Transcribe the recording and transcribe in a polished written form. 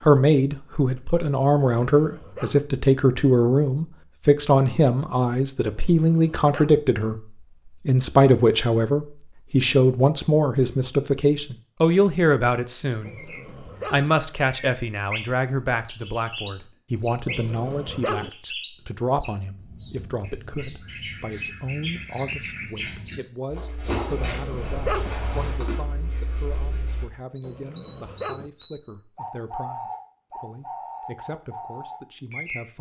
Her maid, who had put an arm round her as if to take her to her room, fixed on him eyes that appealingly contradicted her. In spite of which, however, he showed once more his mystification. "Oh, you'll hear about it soon. I must catch Effie now and drag her back to the blackboard." He wanted the knowledge he lacked to drop on him, if drop it could, by its own august weight. It was, for the matter of that, one of the signs that her eyes were having again the high flicker of their prime. Except, of course, that she might have